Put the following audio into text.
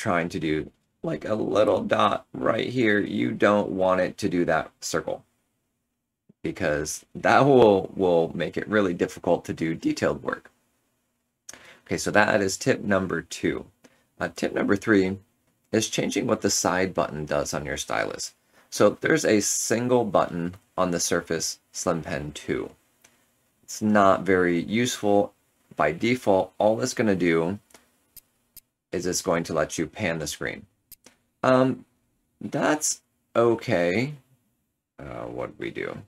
trying to do like a little dot right here, you don't want it to do that circle, because that will make it really difficult to do detailed work. Okay, so that is tip number 2. Tip number 3 is changing what the side button does on your stylus. So there's a single button on the Surface Slim Pen 2. It's not very useful by default. All it's going to do is it's going to let you pan the screen. That's okay. What do we do?